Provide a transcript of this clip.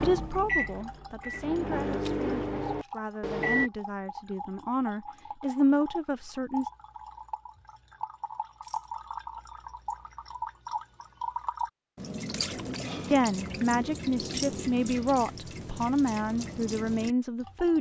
It is probable that the same dread of strangers, rather than any desire to do them honour, is the motive of certain Again, magic mischief may be wrought upon a man through the remains of the food